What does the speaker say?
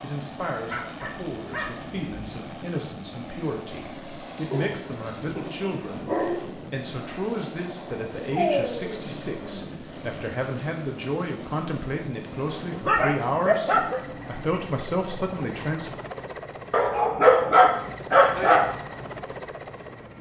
It inspires the poets with feelings of innocence and purity. It makes them like little children. And so true is this that at the age of 66, after having had the joy of contemplating it closely for 3 hours, I felt myself suddenly transformed.